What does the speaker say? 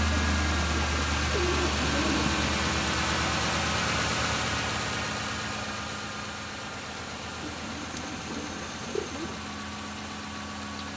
(no speech)